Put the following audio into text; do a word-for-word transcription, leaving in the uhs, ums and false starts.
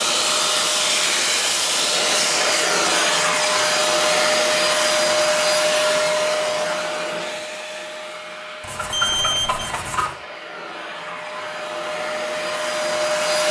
(no speech)